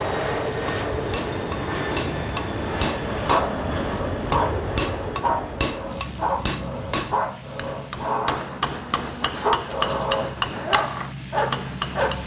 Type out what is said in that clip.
(no speech)